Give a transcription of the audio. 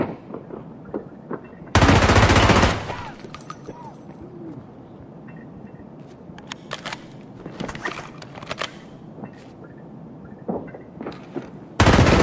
(no speech)